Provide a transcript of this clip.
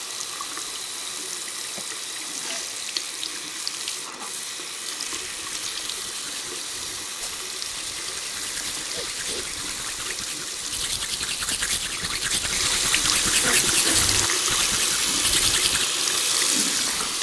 (no speech)